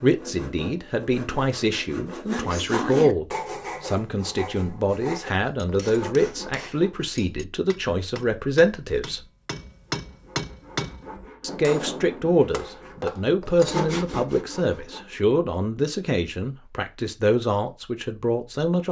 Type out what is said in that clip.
Writs, indeed, had been twice issued and twice recalled. Some constituent bodies had, under those writs, actually proceeded to the choice of representatives. This gave strict orders that no person in the public service should, on this occasion, practice those arts which had brought so much